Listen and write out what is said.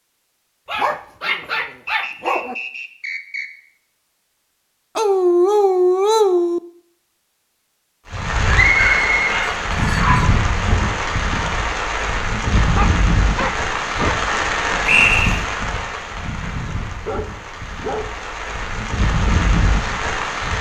(no speech)